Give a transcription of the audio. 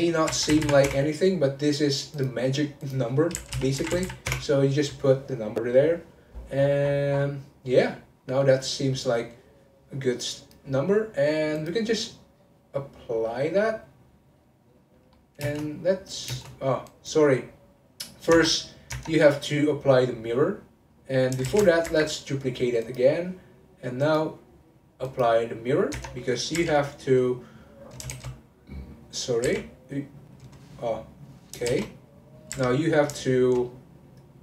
may not seem like anything, but this is the magic number basically. So you just put the number there, and yeah, now that seems like a good number, and we can just apply that. And that's, oh sorry, first you have to apply the mirror, and before that let's duplicate it again, and now apply the mirror, because you have to, sorry, oh okay, now you have to